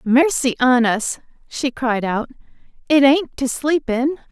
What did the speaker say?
"Mercy on us!" she cried out. "It ain't to sleep in.